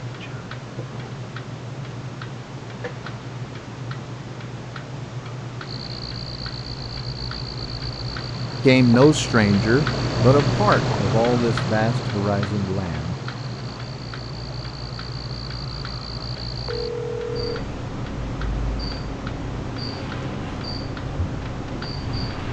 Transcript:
Came no stranger, but a part of all this vast horizoned land.